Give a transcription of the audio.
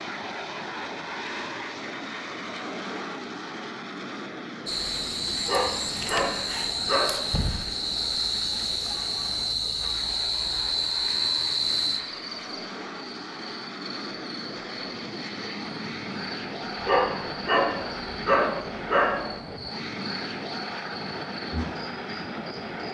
(no speech)